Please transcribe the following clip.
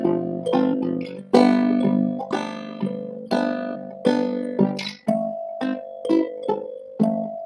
(no speech)